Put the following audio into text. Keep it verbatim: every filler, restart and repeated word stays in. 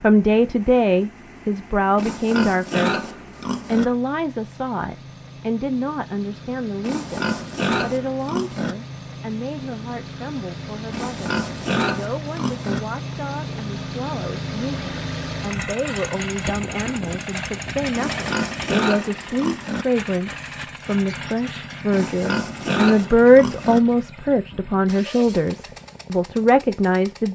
From day to day his brow became darker, and Eliza saw it, and did not understand the reason, but it alarmed her, and made her heart tremble for her brother. No one but the watchdog and the swallows knew him, and they were only dumb animals and could say nothing. There was a sweet fragrance from the fresh verdure, and the birds almost perched upon her shoulders, able to recognize the